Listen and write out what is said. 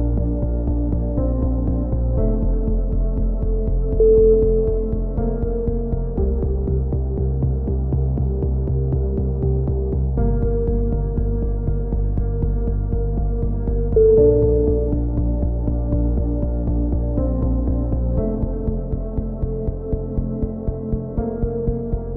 (no speech)